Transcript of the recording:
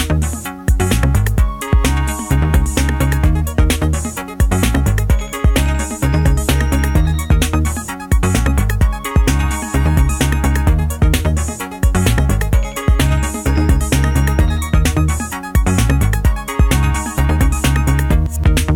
(no speech)